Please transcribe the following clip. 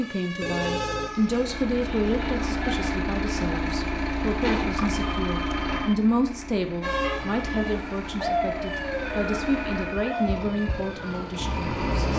came to life, and those who did were looked at suspiciously by the sailors, for port was insecure, and the most stable might have their fortunes affected by the sweep in the great neighboring port among the shipping forces.